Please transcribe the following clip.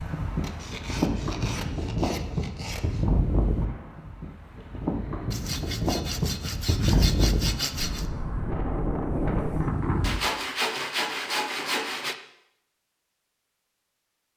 (no speech)